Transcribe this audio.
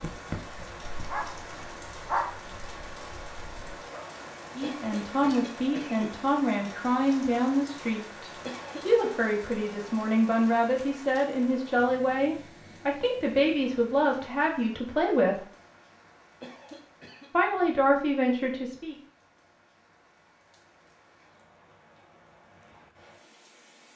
And Tom was beat, and Tom ran crying down the street. "You look very pretty this morning, Bun Rabbit," he said in his jolly way. "I think the babies would love to have you to play with." Finally, Dorothy ventured to speak.